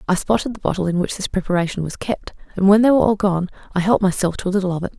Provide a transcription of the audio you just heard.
I spotted the bottle in which this preparation was kept, and when they were all gone, I helped myself to a little of it.